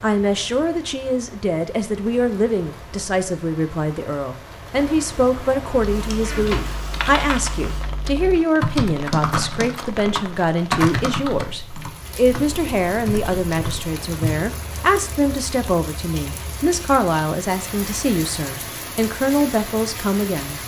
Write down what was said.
"I am as sure that she is dead as that we are living," decisively replied the Earl, and he spoke but according to his belief. "I ask you to hear your opinion about the scrape the bench have got into is yours. If Mr. Hare and the other magistrates are there, ask them to step over to me. Miss Carlyle is asking to see you, sir, and Colonel Beccles come again."